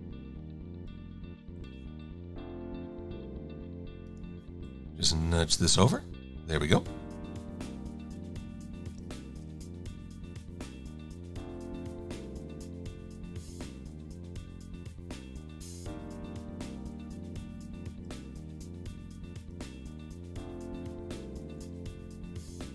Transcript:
Just nudge this over. There we go.